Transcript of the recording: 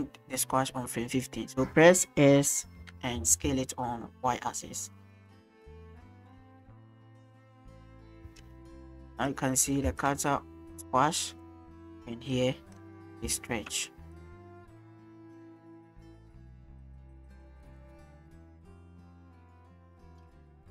the squash on frame 15. So press S and scale it on y-axis. Now you can see the cursor squash, and here is stretch.